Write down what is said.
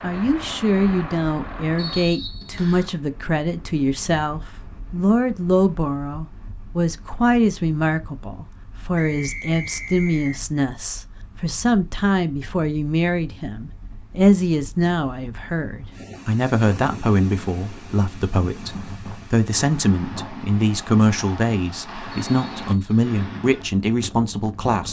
Are you sure you don't irrigate too much of the credit to yourself? Lord Loughborough was quite as remarkable for his abstemiousness for some time before you married him, as he is now, I have heard. I never heard that poem before, laughed the poet, though the sentiment, in these commercial days, is not unfamiliar. Rich and irresponsible class